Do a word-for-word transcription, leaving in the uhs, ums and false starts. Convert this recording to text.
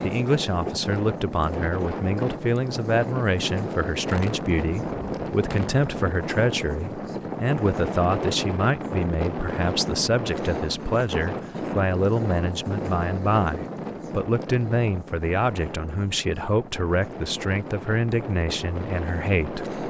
The English officer looked upon her with mingled feelings of admiration for her strange beauty, with contempt for her treachery, and with a thought that she might be made perhaps the subject of his pleasure by a little management by and by, but looked in vain for the object on whom she had hoped to wreak the strength of her indignation and her hate.